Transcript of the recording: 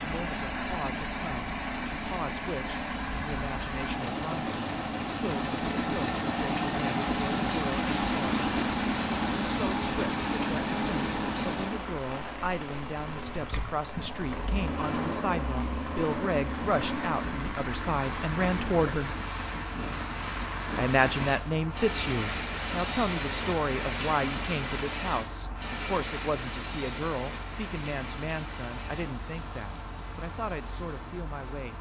moment of pause had come, pause which, the imagination of Longman smoothed with the stroke of the grateful hand toward the girl in the corner. And so swift was that descent that when the girl, idling down the steps across the street, came onto the sidewalk, Bill Gregg rushed out from the other side and ran toward her. "I imagine that name fits you. Now tell me the story of why you came to this house. Of course it wasn't to see a girl. Speaking man to man, son, I didn't think that. But I thought I'd sort of feel my way